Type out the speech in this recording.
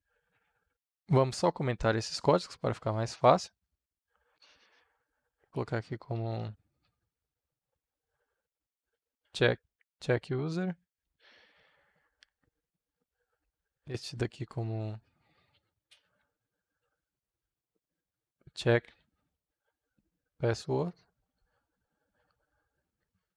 Vamos só comentar esses códigos para ficar mais fácil. Vou colocar aqui como check user. Este daqui como check password.